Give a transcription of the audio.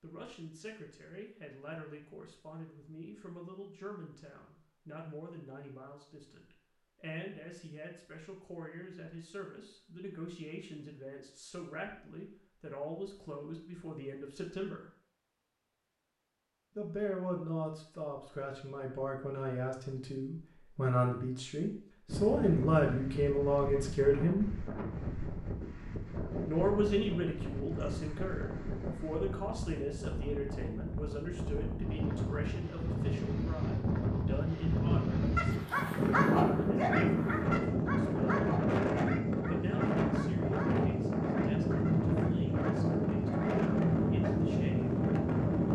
The Russian secretary had latterly corresponded with me from a little German town, not more than 90 miles distant, and as he had special couriers at his service, the negotiations advanced so rapidly that all was closed before the end of September. The bear would not stop scratching my bark when I asked him to, went on the beech tree, so I'm glad you came along and scared him. Nor was any ridicule thus incurred, for the costliness of the entertainment was understood to be an expression of official pride, done in honor. But now that the serial case is destined to fling this into the shade,